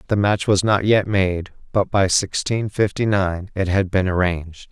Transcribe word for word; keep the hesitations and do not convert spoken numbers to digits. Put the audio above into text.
The match was not yet made, but by sixteen fifty-nine it had been arranged.